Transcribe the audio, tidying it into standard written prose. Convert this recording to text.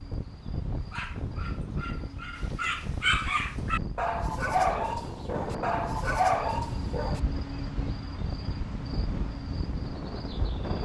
(no speech)